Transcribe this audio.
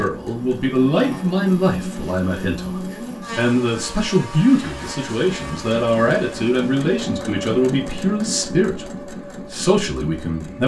Earl will be the light of my life while I'm at Hintock. And the special beauty of the situation is that our attitude and relations to each other will be purely spiritual. Socially, we can never